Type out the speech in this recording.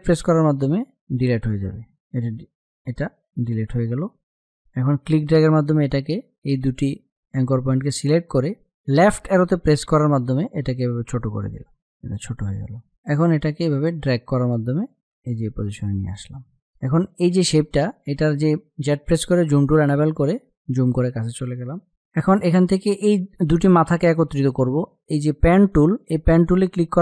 Press করার মাধ্যমে delete হয়ে যাবে। এটা ডিলিট হয়ে গেল। এখন ক্লিক ড্র্যাগের মাধ্যমে এটাকে এই দুটি অ্যাঙ্কর পয়েন্টকে সিলেক্ট করে লেফট অ্যারোতে প্রেস করার মাধ্যমে এটাকে এভাবে ছোট করে দিল, এটা ছোট হয়ে গেল। এখন এটাকে এভাবে ড্র্যাগ করার মাধ্যমে এই যে পজিশনে নিয়ে আসলাম। এখন এই যে শেপটা, এটার যে জেড প্রেস করে জুম টুল এনেবল করে জুম করে কাছে চলে গেলাম। এখন এখান থেকে এই দুটি মাথাকে একত্রিত করব। এই যে প্যান টুল, এই প্যান টুলে ক্লিক